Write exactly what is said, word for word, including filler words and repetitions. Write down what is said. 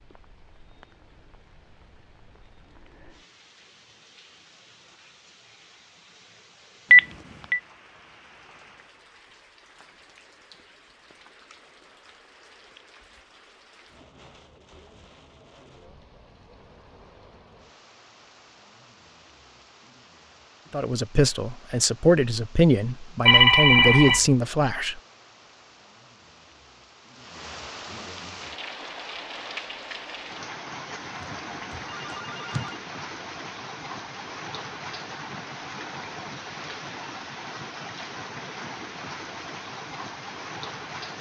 Thought it was a pistol and supported his opinion by maintaining that he had seen the flash.